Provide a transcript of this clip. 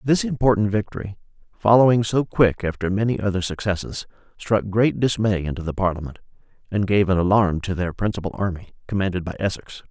This important victory, following so quick after many other successes, struck great dismay into the Parliament, and gave an alarm to their principal army, commanded by Essex.